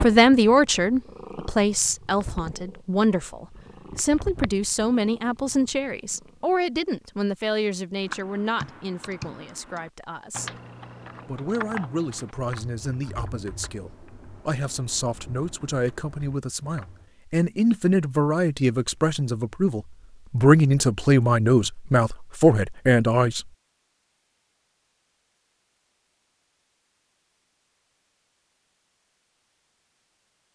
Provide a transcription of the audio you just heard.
For them, the orchard, a place elf-haunted, wonderful, simply produced so many apples and cherries. Or it didn't, when the failures of nature were not infrequently ascribed to us. But where I'm really surprised is in the opposite skill. I have some soft notes which I accompany with a smile, an infinite variety of expressions of approval, bringing into play my nose, mouth, forehead, and eyes.